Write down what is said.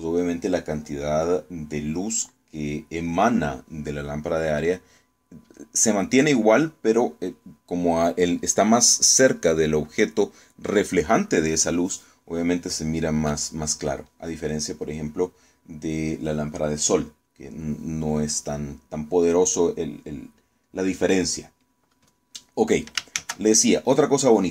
obviamente la cantidad de luz que emana de la lámpara de área se mantiene igual, pero como está más cerca del objeto reflejante de esa luz, obviamente se mira más claro, a diferencia, por ejemplo, de la lámpara de sol, que no es tan poderoso la diferencia. Ok, le decía, otra cosa bonita.